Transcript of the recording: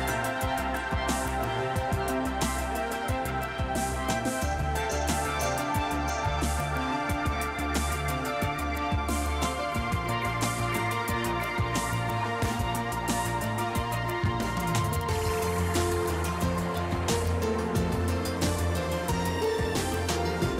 (no speech)